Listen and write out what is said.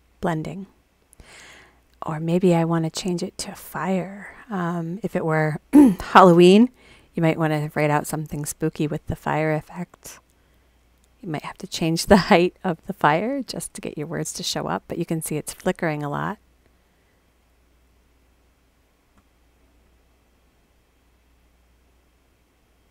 blending. Or maybe I want to change it to fire. If it were Halloween, you might want to write out something spooky with the fire effect. You might have to change the height of the fire just to get your words to show up, but you can see it's flickering a lot.